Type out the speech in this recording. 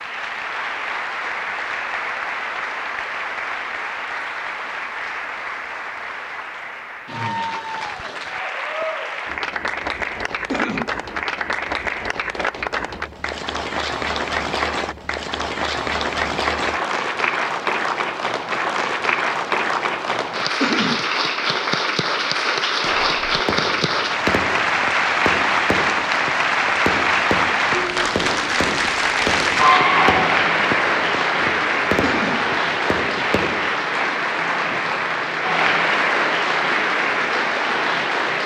(no speech)